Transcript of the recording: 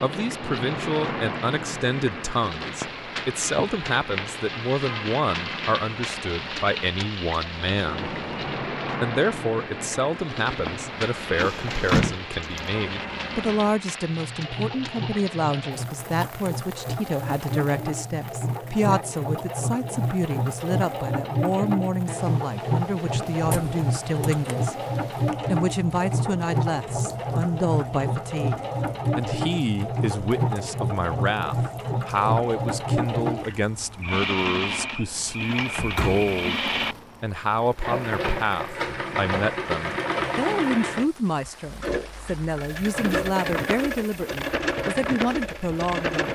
Of these provincial and unextended tongues, it seldom happens that more than one are understood by any one man, and therefore it seldom happens that a fair comparison can be made. But the largest and most important company of loungers was that towards which Tito had to direct his steps. Piazza, with its sights of beauty, was lit up by that warm morning sunlight under which the autumn dew still lingers, and which invites to an idlesse, undulled by fatigue. And he is witness of my wrath, how it was kindled against murderers who slew for gold, and how upon their path I met them. "Oh, in truth, Maestro," said Nello, using his lather very deliberately, as if he wanted to prolong the